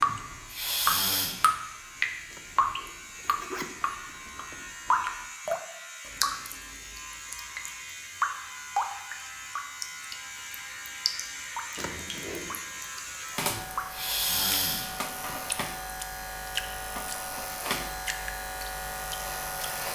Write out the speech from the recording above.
(no speech)